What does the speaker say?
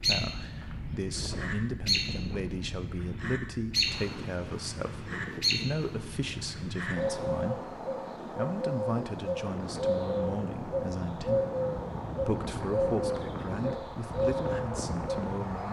Now, this independent young lady shall be at liberty to take care of herself, with no officious interference of mine. I want to invite her to join us tomorrow morning, as I intend. Booked for a horseback ride with little Hanson tomorrow morning.